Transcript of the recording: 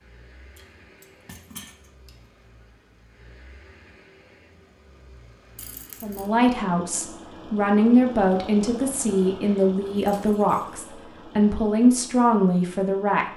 From the lighthouse, running their boat into the sea in the lee of the rocks, and pulling strongly for the wreck,